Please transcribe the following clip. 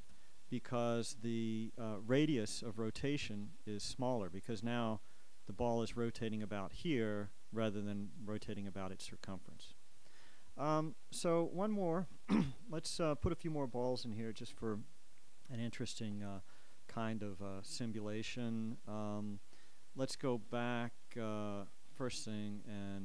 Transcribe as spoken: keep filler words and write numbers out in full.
because the uh, radius of rotation is smaller, because now the ball is rotating about here rather than rotating about its circumference. Um, so one more. Let's uh, put a few more balls in here just for an interesting uh, kind of uh, simulation. Um, let's go back uh, first thing and